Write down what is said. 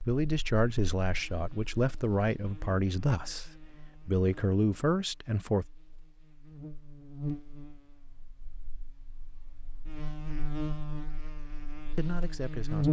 Billy discharged his last shot, which left the right of the parties thus: Billy Curlew first, and fourth. Did not accept his hospital.